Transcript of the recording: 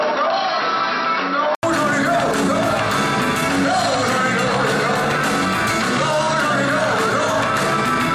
(no speech)